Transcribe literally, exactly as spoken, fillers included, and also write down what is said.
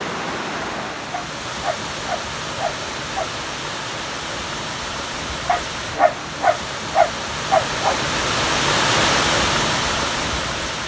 (no speech)